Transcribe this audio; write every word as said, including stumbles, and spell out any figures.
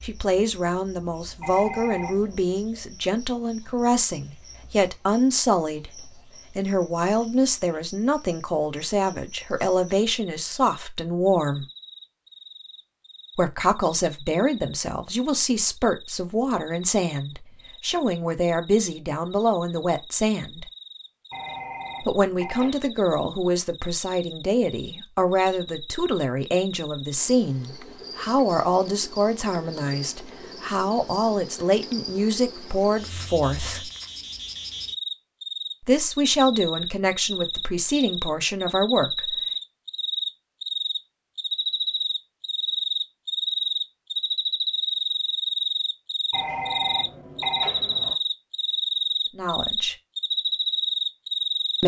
She plays round the most vulgar and rude beings, gentle and caressing, yet unsullied. In her wildness there is nothing cold or savage; her elevation is soft and warm. Where Cockles have buried themselves you will see spurts of water and sand, showing where they are busy down below in the wet sand. But when we come to the girl who is the presiding deity, or rather the tutelary angel of the scene, how are all discords harmonized, how all its latent music poured forth! This we shall do in connection with the preceding portion of our work. Knowledge.